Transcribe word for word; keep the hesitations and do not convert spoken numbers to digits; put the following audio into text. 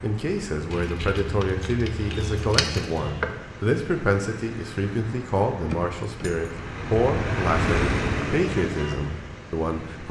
In cases where the predatory activity is a collective one, this propensity is frequently called the martial spirit, or Latin, patriotism. The one